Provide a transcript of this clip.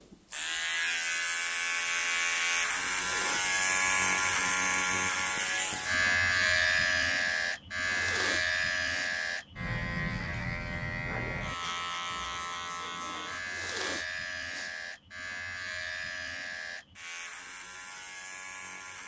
(no speech)